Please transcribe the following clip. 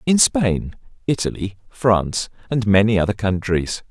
in Spain, Italy, France, and many other countries.